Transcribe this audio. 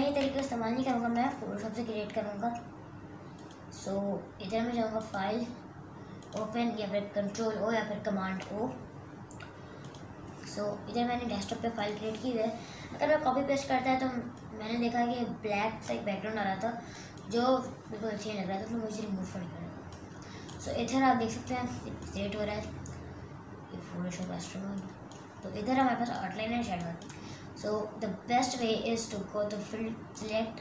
ये तरीके का इस्तेमाल नहीं करूँगा, मैं फोटोशॉप से क्रिएट करूँगा। सो इधर मैं जाऊँगा फाइल, ओपन, या फिर कंट्रोल ओ या फिर कमांड ओ। सो इधर मैंने डेस्कटॉप पे फाइल क्रिएट की है। अगर मैं कॉपी पेस्ट करता है तो मैंने देखा कि ब्लैक सा एक बैकग्राउंड आ रहा था जो बिल्कुल अच्छा नहीं लग रहा था, तो मुझे रिमूव करना पड़ेगा। सो इधर आप देख सकते हैं क्रिएट हो रहा है ये फोटोशॉप एस्ट्रोनॉट। तो इधर हमारे पास outline and shadow. So the best way is to go to select